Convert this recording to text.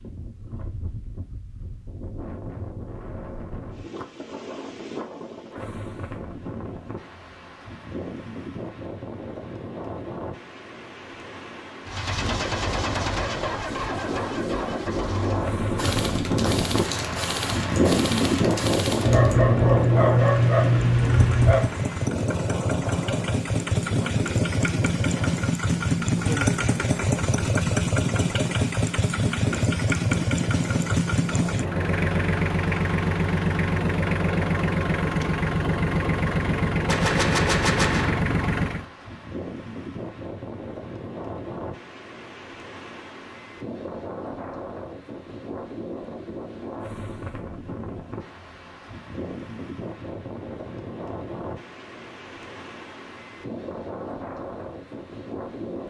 (no speech)